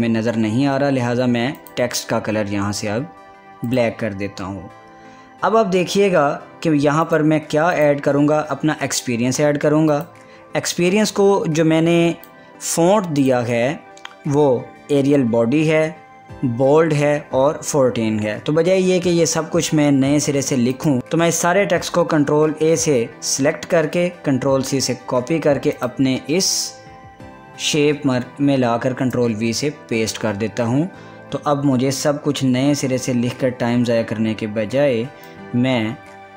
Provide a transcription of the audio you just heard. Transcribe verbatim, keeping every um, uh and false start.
में नज़र नहीं आ रहा, लिहाजा मैं टेक्स्ट का कलर यहाँ से अब ब्लैक कर देता हूँ। अब आप देखिएगा कि यहाँ पर मैं क्या ऐड करूँगा, अपना एक्सपीरियंस ऐड करूँगा। एक्सपीरियंस को जो मैंने फ़ॉन्ट दिया है वो एरियल बॉडी है, बोल्ड है और फोर्टीन है। तो बजाय ये कि ये सब कुछ मैं नए सिरे से लिखूं, तो मैं इस सारे टेक्स्ट को कंट्रोल ए से सिलेक्ट करके कंट्रोल सी से कॉपी करके अपने इस शेप में लाकर कंट्रोल वी से पेस्ट कर देता हूं। तो अब मुझे सब कुछ नए सिरे से लिखकर टाइम ज़ाया करने के बजाय मैं